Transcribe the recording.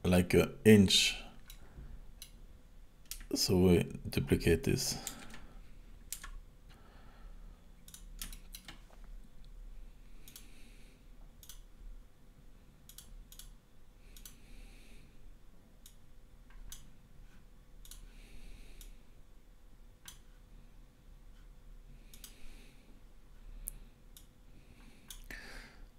like an inch. So we duplicate this.